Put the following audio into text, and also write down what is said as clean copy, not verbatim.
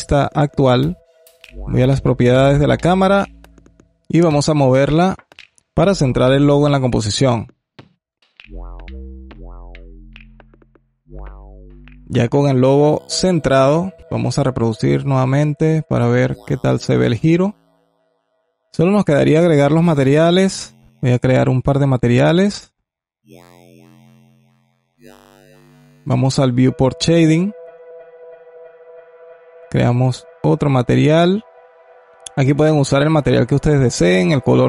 vista actual. Voy a las propiedades de la cámara y vamos a moverla para centrar el logo en la composición. Ya con el logo centrado, vamos a reproducir nuevamente para ver qué tal se ve el giro. Solo nos quedaría agregar los materiales. Voy a crear un par de materiales. Vamos al Viewport Shading. Creamos otro material. Aquí pueden usar el material que ustedes deseen, el color